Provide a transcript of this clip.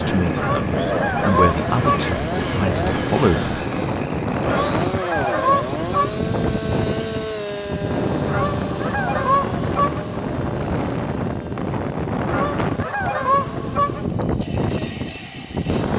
to meet her, and where the other two decided to follow them.